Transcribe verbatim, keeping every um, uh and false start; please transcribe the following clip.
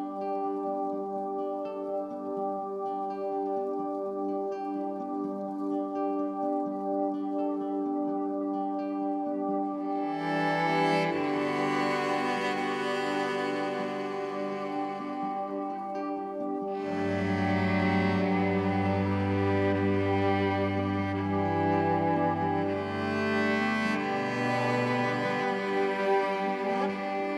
(no speech)